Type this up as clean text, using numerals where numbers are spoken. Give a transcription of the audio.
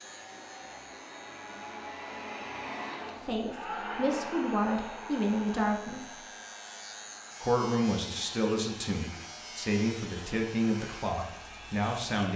Faith, Miss Woodward, even in the darkness. The courtroom was still as a tomb, saving for the ticking of the clock, now sounding